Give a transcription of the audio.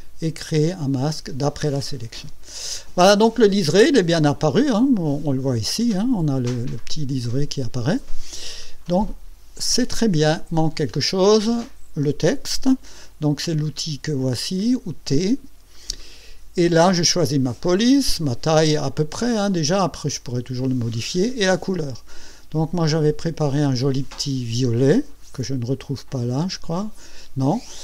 et créer un masque d'après la sélection. Voilà, donc le liseré, il est bien apparu, hein, on le voit ici, hein, on a le petit liseré qui apparaît. Donc c'est très bien, manque quelque chose, le texte, donc c'est l'outil que voici, outil. Et là je choisis ma police, ma taille à peu près, hein, déjà, après je pourrais toujours le modifier, et la couleur. Donc moi j'avais préparé un joli petit violet, que je ne retrouve pas là, je crois, non.